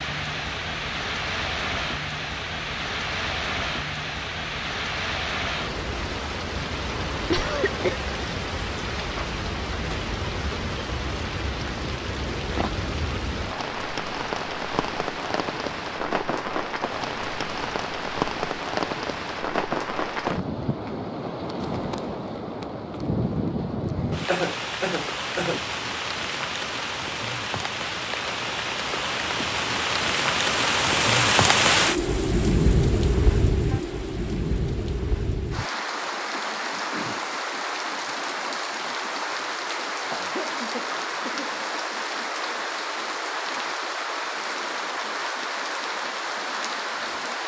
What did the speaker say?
(no speech)